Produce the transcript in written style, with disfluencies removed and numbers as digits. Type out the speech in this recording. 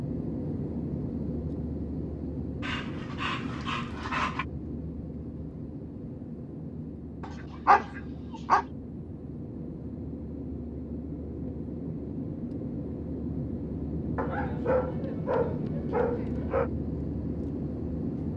(no speech)